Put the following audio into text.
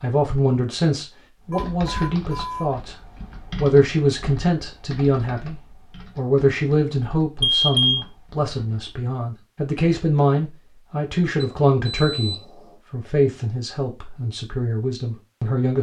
I've often wondered since, what was her deepest thought? Whether she was content to be unhappy, or whether she lived in hope of some blessedness beyond. Had the case been mine, I too should have clung to Turkey, from faith in his help and superior wisdom. Her youngest